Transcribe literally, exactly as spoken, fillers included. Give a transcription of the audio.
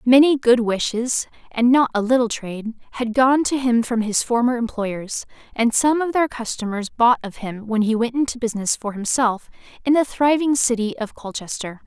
Many good wishes, and not a little trade, had gone to him from his former employers, and some of their customers bought of him when he went into business for himself in the thriving city of Colchester.